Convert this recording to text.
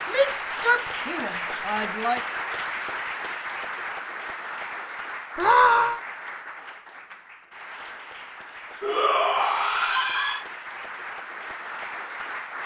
Mr. Penis, I'd like...